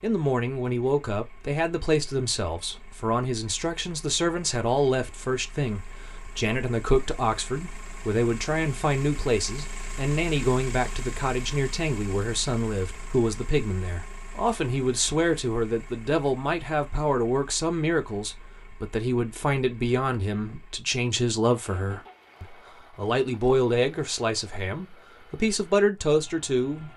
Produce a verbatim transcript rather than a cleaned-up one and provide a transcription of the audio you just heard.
In the morning, when he woke up, they had the place to themselves, for on his instructions the servants had all left first thing, Janet and the cook to Oxford, where they would try and find new places, and Nanny going back to the cottage near Tangley where her son lived, who was the pigman there. Often he would swear to her that the devil might have power to work some miracles, but that he would find it beyond him to change his love for her. A lightly boiled egg or slice of ham, a piece of buttered toast or two,